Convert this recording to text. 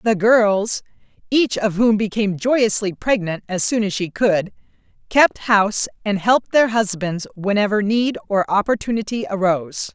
The girls, each of whom became joyously pregnant as soon as she could, kept house and helped their husbands whenever need or opportunity arose.